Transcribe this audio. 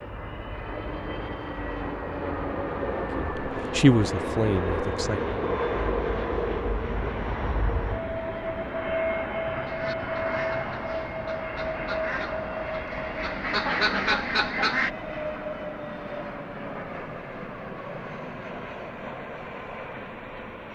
She was aflame with excitement.